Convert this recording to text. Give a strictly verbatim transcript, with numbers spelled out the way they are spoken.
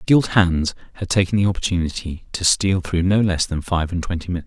Guild Hands had taken the opportunity to steal through no less than five and twenty minutes.